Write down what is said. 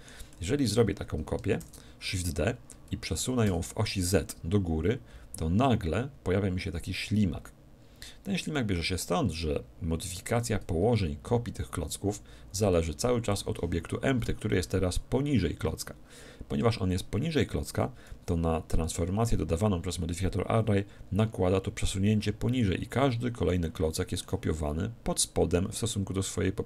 Jeżeli zrobię taką kopię, Shift-D i przesunę ją w osi Z do góry, to nagle pojawia mi się taki ślimak. Ten ślimak bierze się stąd, że modyfikacja położeń kopii tych klocków zależy cały czas od obiektu empty, który jest teraz poniżej klocka. Ponieważ on jest poniżej klocka, to na transformację dodawaną przez modyfikator array nakłada to przesunięcie poniżej i każdy kolejny klocek jest kopiowany pod spodem w stosunku do swojej